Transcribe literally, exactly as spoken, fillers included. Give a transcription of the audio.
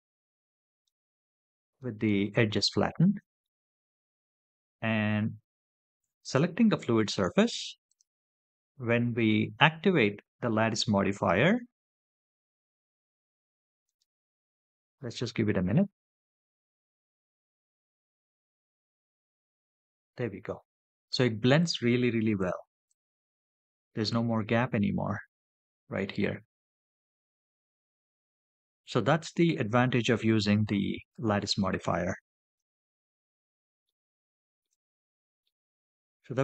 with the edges flattened, and selecting the fluid surface. When we activate the lattice modifier, let's just give it a minute. There we go. So it blends really, really well. There's no more gap anymore right here. So that's the advantage of using the lattice modifier.